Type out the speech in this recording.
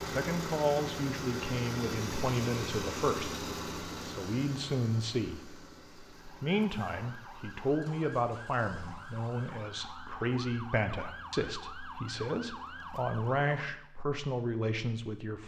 Second calls usually came within 20 minutes of the first, so we'd soon see. Meantime, he told me about a fireman known as Crazy Banta. Insist, he says, on rash personal relations with your